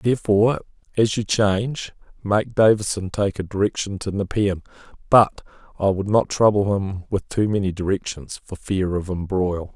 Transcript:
Therefore, as you change, make Davison take a direction to Nepean, but I would not trouble him with too many directions, for fear of embroil.